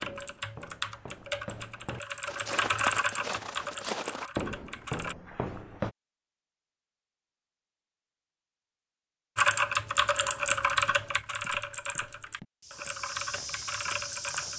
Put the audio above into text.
(no speech)